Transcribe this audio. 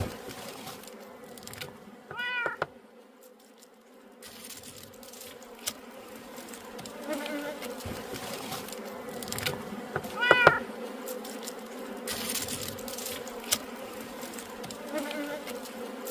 (no speech)